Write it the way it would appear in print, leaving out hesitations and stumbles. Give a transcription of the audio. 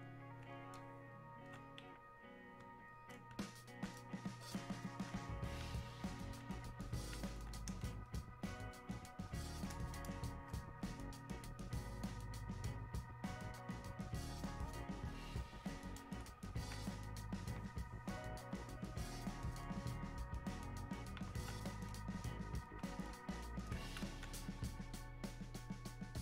(no speech)